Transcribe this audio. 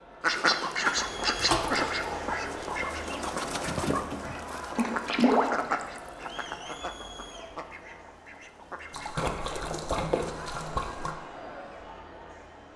(no speech)